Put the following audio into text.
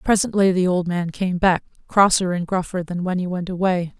Presently the old man came back, crosser and gruffer than when he went away.